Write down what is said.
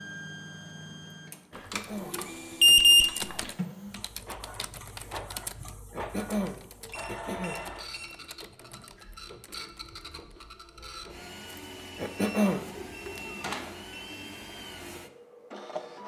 (no speech)